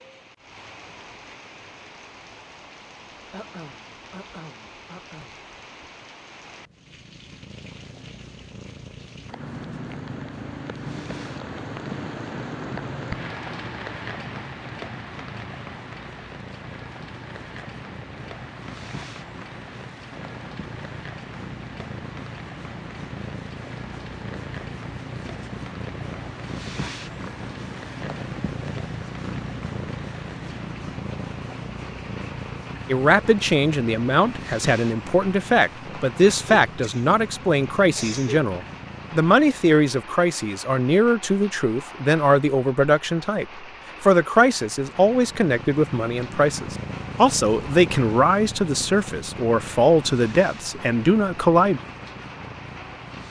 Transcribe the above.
A rapid change in the amount has had an important effect, but this fact does not explain crises in general. The money theories of crises are nearer to the truth than are the overproduction type, for the crisis is always connected with money and prices. Also, they can rise to the surface or fall to the depths and do not collide.